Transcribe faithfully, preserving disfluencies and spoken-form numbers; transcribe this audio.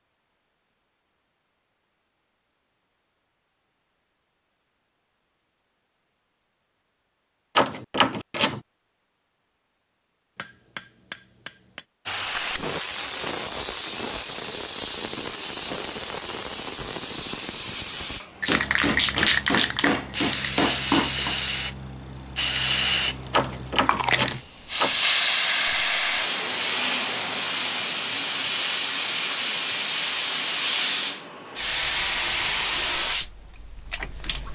(no speech)